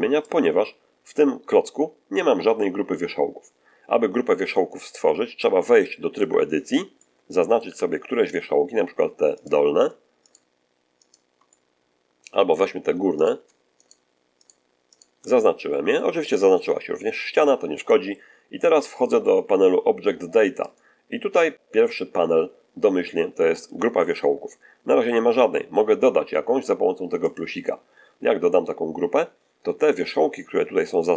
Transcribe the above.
ponieważ w tym klocku nie mam żadnej grupy wierzchołków. Aby grupę wierzchołków stworzyć, trzeba wejść do trybu edycji, zaznaczyć sobie któreś wierzchołki, na przykład te dolne, albo weźmy te górne. Zaznaczyłem je. Oczywiście zaznaczyła się również ściana, to nie szkodzi. I teraz wchodzę do panelu Object Data. I tutaj pierwszy panel domyślnie to jest grupa wierzchołków. Na razie nie ma żadnej. Mogę dodać jakąś za pomocą tego plusika. Jak dodam taką grupę, to te wierzchołki, które tutaj są